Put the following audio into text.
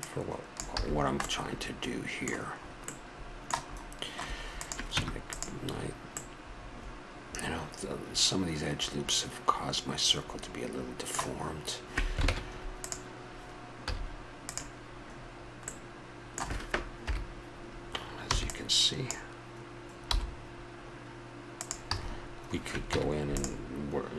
for what I'm trying to do here. So some of these edge loops have caused my circle to be a little deformed. As you can see, we could go in and